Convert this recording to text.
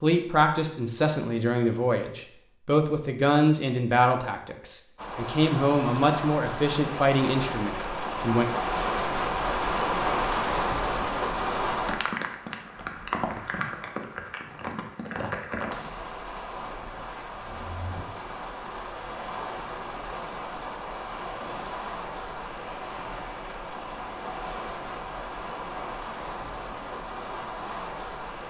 fleet practiced incessantly during the voyage, both with the guns and in battle tactics, and came home a much more efficient fighting instrument than when